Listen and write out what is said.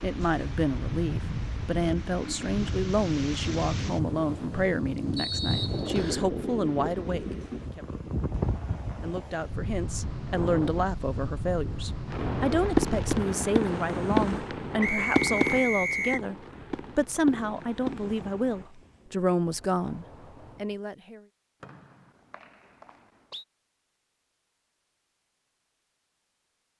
It might have been a relief, but Anne felt strangely lonely as she walked home alone from prayer meeting the next night. She was hopeful and wide awake, and looked out for hints and learned to laugh over her failures. I don't expect smooth sailing right along, and perhaps I'll fail altogether, but somehow I don't believe I will. Jerome was gone, and he let Harry...